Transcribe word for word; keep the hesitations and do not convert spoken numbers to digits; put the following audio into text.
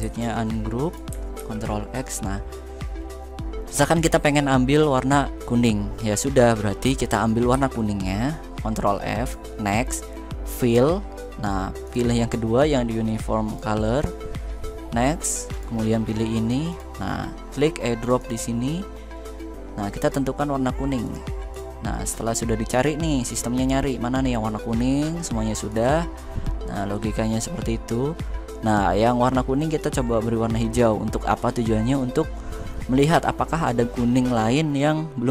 Selanjutnya ungroup, Ctrl X. Nah, misalkan kita pengen ambil warna kuning, ya sudah, berarti kita ambil warna kuningnya, Ctrl F, next, fill. Nah, pilih yang kedua yang di uniform color, next, kemudian pilih ini. Nah, klik airdrop di sini. Nah, kita tentukan warna kuning. Nah, setelah sudah dicari nih, sistemnya nyari mana nih yang warna kuning, semuanya sudah. Nah, logikanya seperti itu. Nah, yang warna kuning kita coba beri warna hijau. Untuk apa tujuannya? Untuk melihat apakah ada kuning lain yang belum